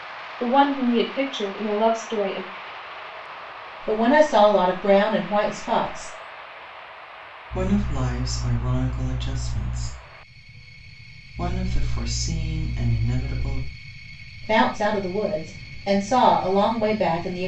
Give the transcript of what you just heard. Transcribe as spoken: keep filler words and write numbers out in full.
the one whom he had pictured in a love story of... But when I saw a lot of brown and white spots... One of life's ironical adjustments. One of the foreseen and inevitable... bounced out of the woods and saw a long way back in the